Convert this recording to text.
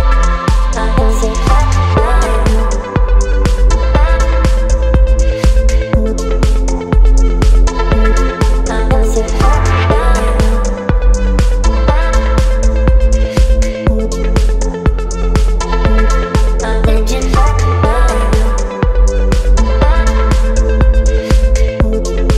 (no speech)